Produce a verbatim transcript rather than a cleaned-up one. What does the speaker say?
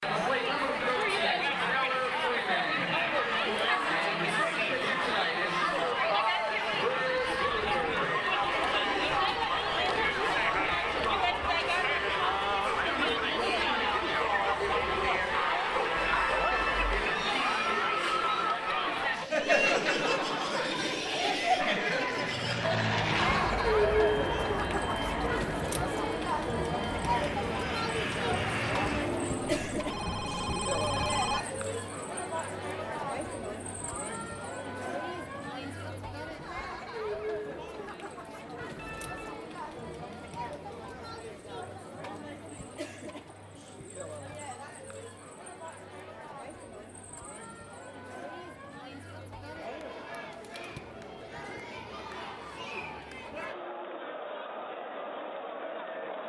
(no speech)